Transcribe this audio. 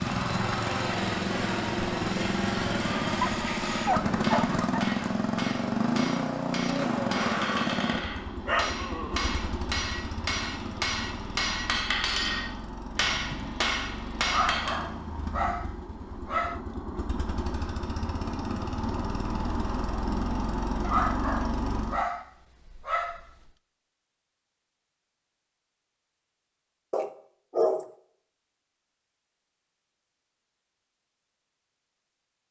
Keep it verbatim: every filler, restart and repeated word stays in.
(no speech)